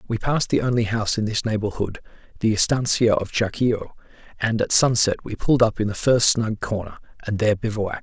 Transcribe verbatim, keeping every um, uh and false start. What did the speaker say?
We passed the only house in this neighborhood, the Estancia of Chacillo, and at sunset we pulled up in the first snug corner and there bivouacked.